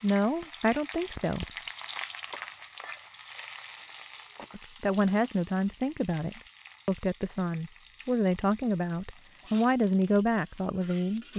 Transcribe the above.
No, I don't think so. That one has no time to think about it. Looked at the sun. What are they talking about? And why doesn't he go back? Thought Levin.